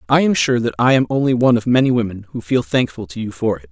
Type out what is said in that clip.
I am sure that I am only one of many women who feel thankful to you for it.